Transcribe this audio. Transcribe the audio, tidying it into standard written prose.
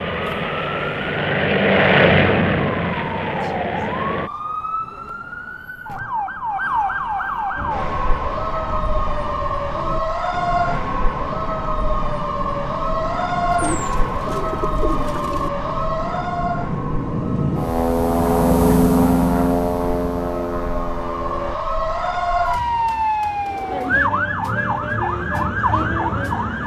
(no speech)